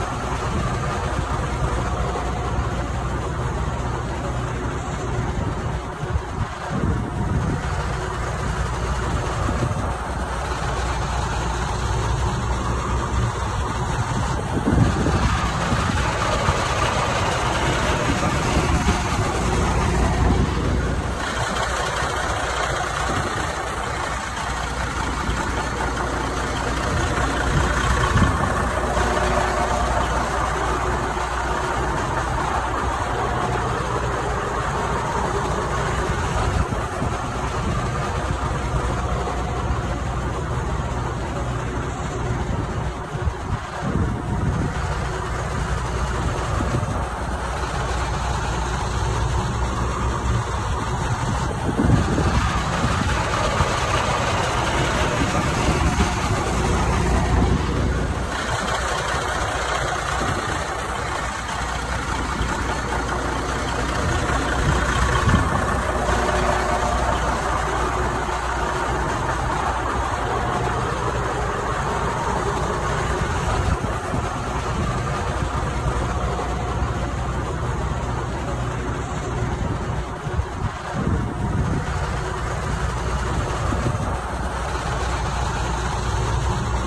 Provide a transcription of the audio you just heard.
(no speech)